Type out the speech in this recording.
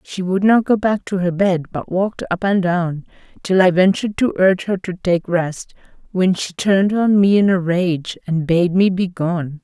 She would not go back to her bed, but walked up and down, till I ventured to urge her to take rest, when she turned on me in a rage, and bade me be gone.